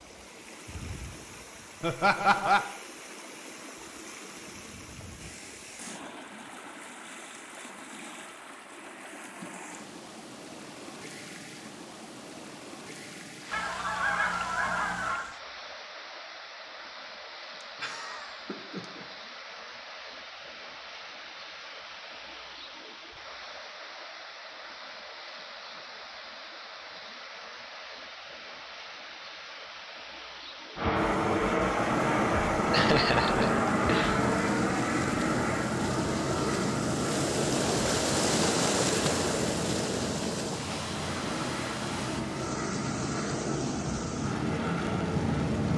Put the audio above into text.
(no speech)